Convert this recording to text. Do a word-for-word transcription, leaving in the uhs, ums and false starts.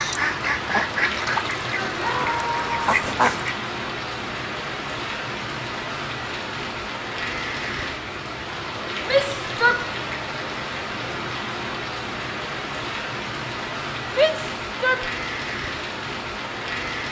Mister Mister